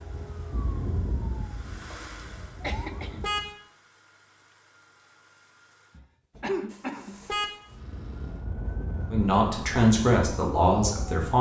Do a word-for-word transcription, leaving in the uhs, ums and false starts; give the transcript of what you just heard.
Not to transgress the laws of their